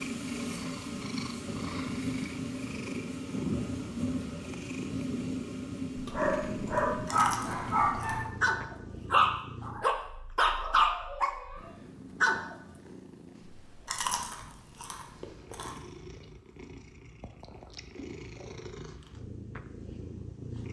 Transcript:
(no speech)